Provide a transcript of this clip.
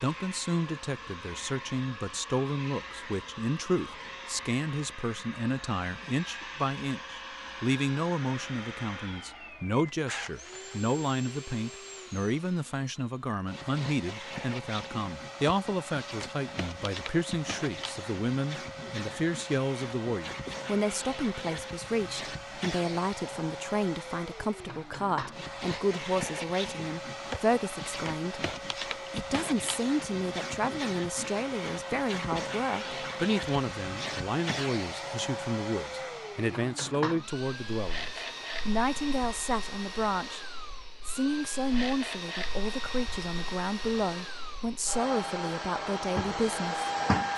Duncan soon detected their searching but stolen looks, which, in truth, scanned his person and attire inch by inch, leaving no emotion of the countenance, no gesture, no line of the paint, nor even the fashion of a garment unheeded and without comment. The awful effect was heightened by the piercing shrieks of the women and the fierce yells of the warriors. When their stopping place was reached, and they alighted from the train to find a comfortable cart and good horses awaiting them, Fergus exclaimed, "It doesn't seem to me that travelling in Australia is very hard work." Beneath one of them, a line of warriors issued from the woods and advanced slowly toward the dwellings. Nightingale sat on the branch, singing so mournfully that all the creatures on the ground below went sorrowfully about their daily business.